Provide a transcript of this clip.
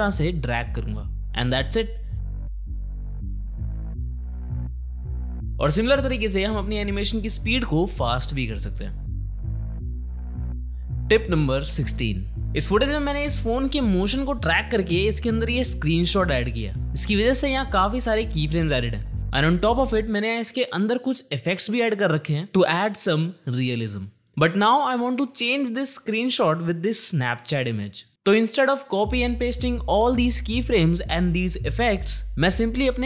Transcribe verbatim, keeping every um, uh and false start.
से ड्रैग करूंगा and that's it. और सिमिलर तरीके से हम अपनी एनिमेशन की स्पीड को फास्ट भी कर सकते हैं। टिप नंबर सिक्सटीन, इस फुटेज में मैंने इस फोन के मोशन को ट्रैक करके इसके अंदर ये स्क्रीनशॉट ऐड किया। इसकी वजह से यहाँ काफी सारे की फ्रेम्स एडेड हैं and on top of it मैंने इसके अंदर कुछ इफेक्ट्स भी ऐड कर रखे हैं to add some realism. But now I want to change this screenshot with this Snapchat image. तो instead of copy and pasting all these की फ्रेम्स एंड दीज इफेक्ट्स, मैं सिंपली अपने